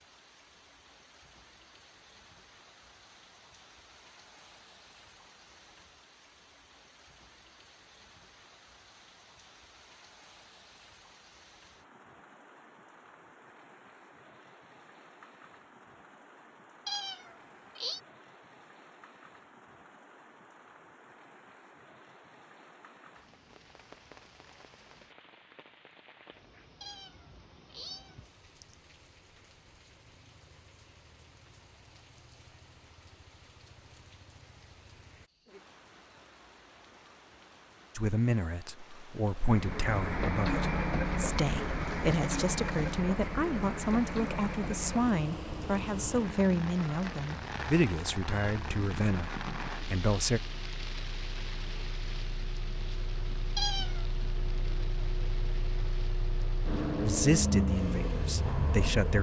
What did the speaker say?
With a minaret or pointed tower above it. Stay. It has just occurred to me that I want someone to look after the swine, for I have so very many of them. Vidigus retired to Ravenna, and Belisarius. Resisted the invaders. They shut their